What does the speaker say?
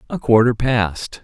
A quarter past.